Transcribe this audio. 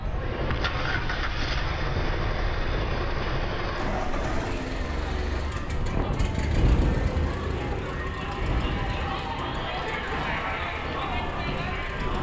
(no speech)